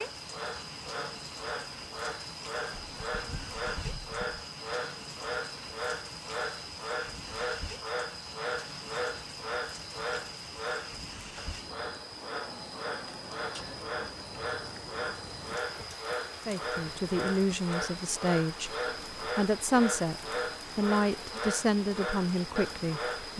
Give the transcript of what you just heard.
Faithful to the illusions of the stage, and at sunset the light descended upon him quickly